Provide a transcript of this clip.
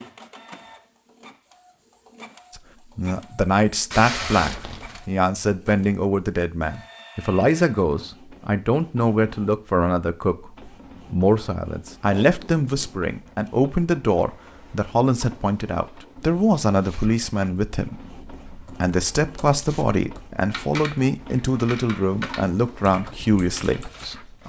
The night's that black, he answered, bending over the dead man. If Eliza goes, I don't know where to look for another cook. More silence. I left them whispering and opened the door that Hollins had pointed out. There was another policeman with him, and they stepped past the body and followed me into the little room and looked round curiously.